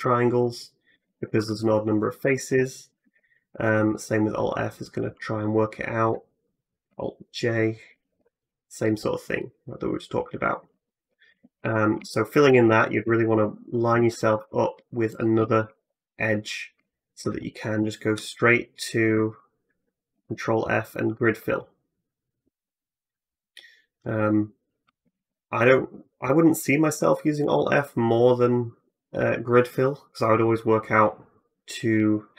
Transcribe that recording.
triangles because there's an odd number of faces. Same with Alt F is going to try and work it out. Alt J, same sort of thing that we were just talking about. So filling in that, you'd really want to line yourself up with another edge so that you can just go straight to Control F and grid fill. I wouldn't see myself using Alt F more than grid fill, because I would always work out to